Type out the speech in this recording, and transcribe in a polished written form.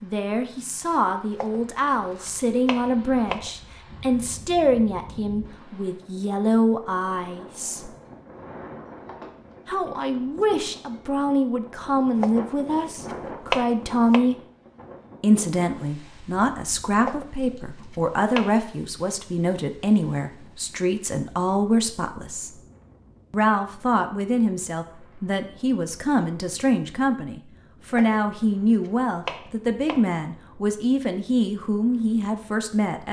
There he saw the old owl sitting on a branch and staring at him with yellow eyes. "How I wish a brownie would come and live with us," cried Tommy. Incidentally, not a scrap of paper or other refuse was to be noted anywhere. Streets and all were spotless. Ralph thought within himself that he was come into strange company, for now he knew well that the big man was even he whom he had first met